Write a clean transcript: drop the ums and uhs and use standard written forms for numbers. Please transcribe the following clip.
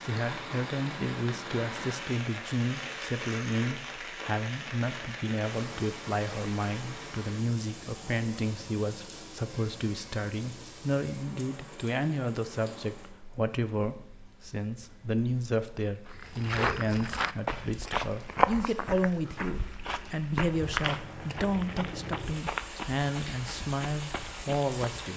She had returned Elvis to assist in the June settling in, having not been able to apply her mind to the music or painting she was supposed to be studying, nor indeed to any other subject whatever, since the news of their inheritance had reached her. "You get along with you, and behave yourself. Don't talk stuff in." And smiled, all was well.